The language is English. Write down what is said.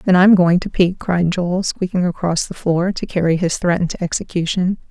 "Then I'm going to Pete," cried Joel, squeaking across the floor to carry his threat into execution.